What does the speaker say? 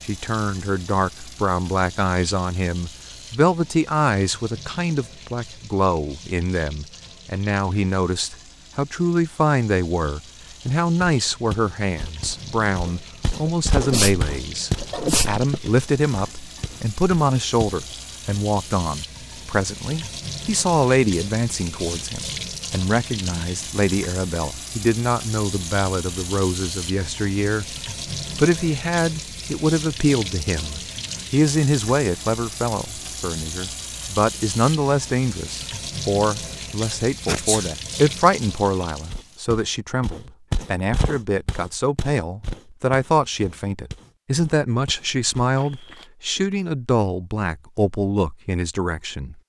She turned her dark brown-black eyes on him, velvety eyes with a kind of black glow in them, and now he noticed how truly fine they were, and how nice were her hands, brown, almost as a Malay's. Adam lifted him up and put him on his shoulder and walked on. Presently, he saw a lady advancing towards him, and recognized Lady Arabella. He did not know the ballad of the roses of yesteryear, but if he had, it would have appealed to him. He is in his way a clever fellow, for a nigger, but is none the less dangerous, or less hateful for that. It frightened poor Lila, so that she trembled, and after a bit got so pale that I thought she had fainted. "Isn't that much?" she smiled, shooting a dull black opal look in his direction.